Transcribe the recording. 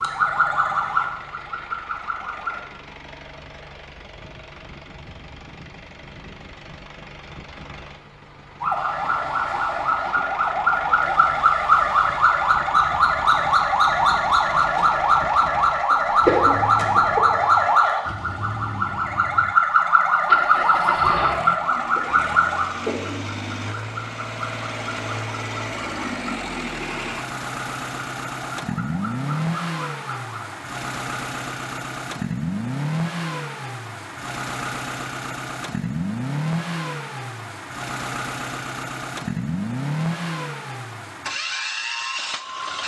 (no speech)